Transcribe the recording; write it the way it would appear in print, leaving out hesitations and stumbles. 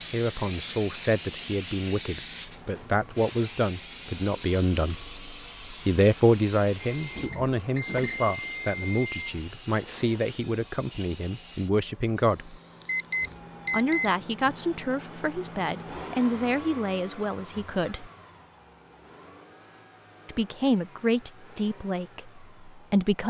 Hereupon Saul said that he had been wicked, but that what was done could not be undone. He therefore desired him to honor him so far, that the multitude might see that he would accompany him in worshiping God. Under that he got some turf for his bed, and there he lay as well as he could. It became a great deep lake, and because